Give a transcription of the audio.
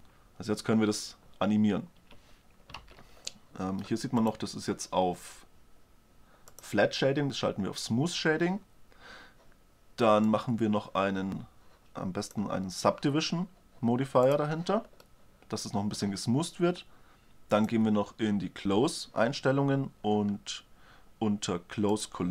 Also jetzt können wir das animieren. Hier sieht man noch, das ist jetzt auf Flat Shading, das schalten wir auf Smooth Shading. Dann machen wir noch am besten einen Subdivision Modifier dahinter, dass es noch ein bisschen gesmoothed wird. Dann gehen wir noch in die Close Einstellungen und unter Close Collision